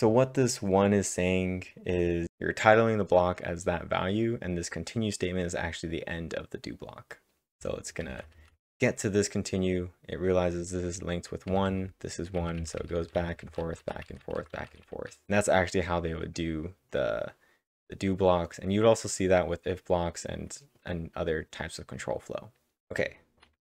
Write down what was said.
So what this one is saying is you're titling the block as that value, and this continue statement is actually the end of the do block. So it's gonna get to this continue. It realizes this is linked with 1, this is 1, so it goes back and forth, back and forth, back and forth. And that's actually how they would do the do blocks, and you would also see that with if blocks and other types of control flow. Okay,